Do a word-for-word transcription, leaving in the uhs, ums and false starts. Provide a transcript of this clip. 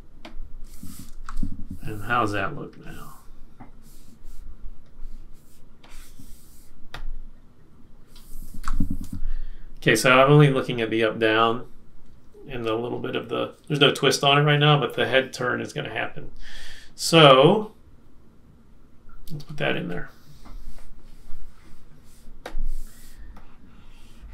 And how's that look now? Okay, so I'm only looking at the up-down and the little bit of the, there's no twist on it right now, but the head turn is going to happen. So let's put that in there.